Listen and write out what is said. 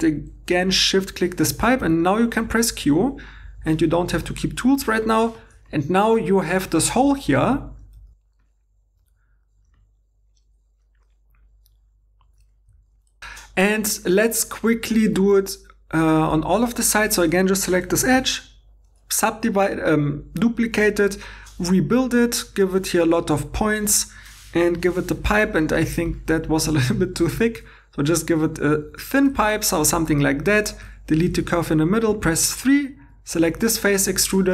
again shift click this pipe, and now you can press Q, and you don't have to keep tools right now. And now you have this hole here. And let's quickly do it on all of the sides. So again, just select this edge, subdivide, duplicate it, rebuild it, give it here a lot of points, and give it the pipe. And I think that was a little bit too thick. So just give it a thin pipe, so something like that. Delete the curve in the middle, press 3, select this face, extrude it.